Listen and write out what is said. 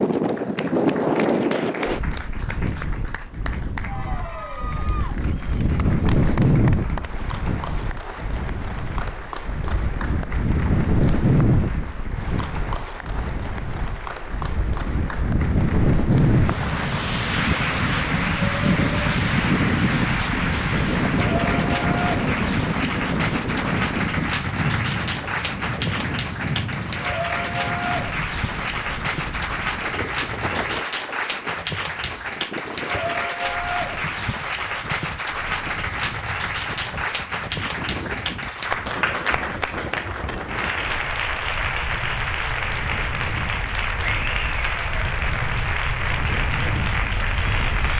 (no speech)